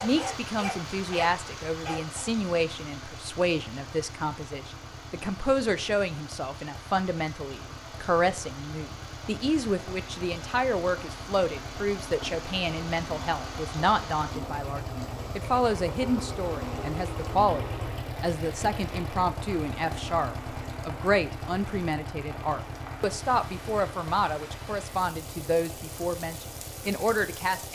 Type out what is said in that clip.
Meeks becomes enthusiastic over the insinuation and persuasion of this composition, the composer showing himself in a fundamentally caressing mood. The ease with which the entire work is floated proves that Chopin in mental health was not daunted by larking. It follows a hidden story and has the quality, as the second impromptu in F sharp, of great, unpremeditated art. A stop before a fermata which corresponded to those before mentioned, in order to cast